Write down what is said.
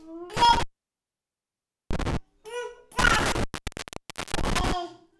(no speech)